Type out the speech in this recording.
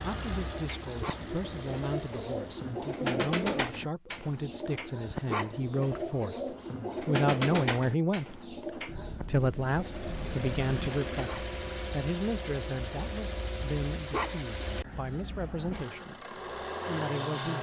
After this discourse, Percival mounted the horse, and taking a number of sharp-pointed sticks in his hand, he rode forth, without knowing where he went, till at last he began to reflect that his mistress had doubtless been deceived by misrepresentation, and that it was his